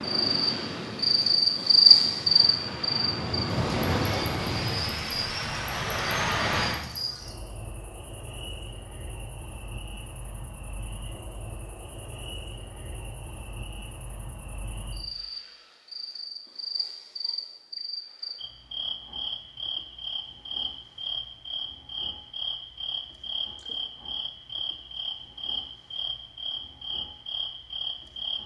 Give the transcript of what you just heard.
(no speech)